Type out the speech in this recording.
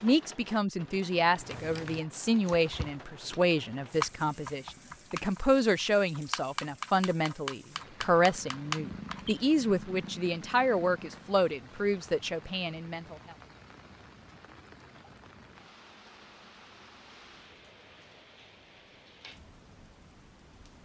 Meeks becomes enthusiastic over the insinuation and persuasion of this composition, the composer showing himself in a fundamentally caressing mood. The ease with which the entire work is floated proves that Chopin in mental health.